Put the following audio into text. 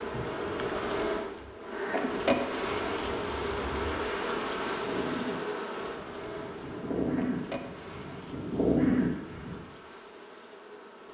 (no speech)